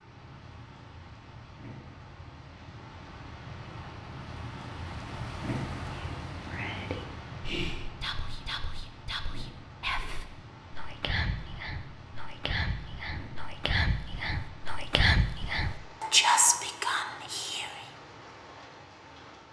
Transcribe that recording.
Just begun hearing.